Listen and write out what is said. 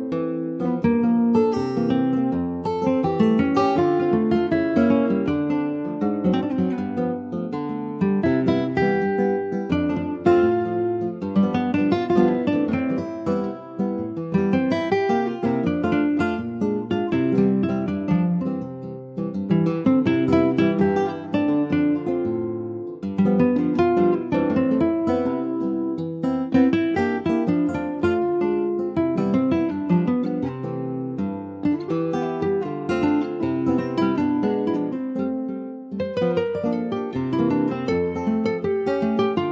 (no speech)